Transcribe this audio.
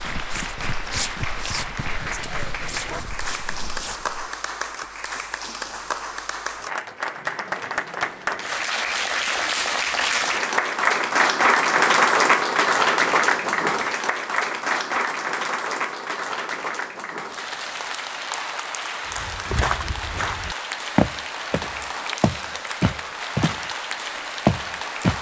(no speech)